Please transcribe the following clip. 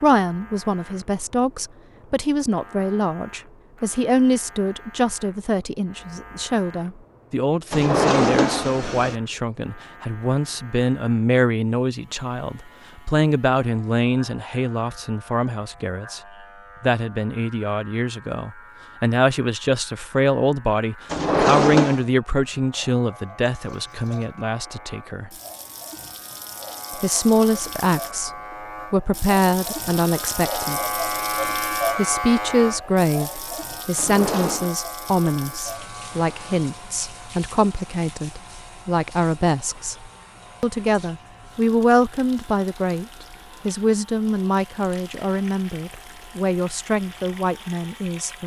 Brian was one of his best dogs, but he was not very large, as he only stood just over 30 inches at the shoulder. The old thing sitting there so white and shrunken had once been a merry, noisy child, playing about in lanes and haylofts and farmhouse garrets. That had been 80-odd years ago, and now she was just a frail old body, cowering under the approaching chill of the death that was coming at last to take her. His smallest acts were prepared and unexpected. His speeches grave, his sentences ominous, like hints, and complicated, like arabesques. Altogether, we were welcomed by the great. His wisdom and my courage are remembered, where your strength, O white men, is.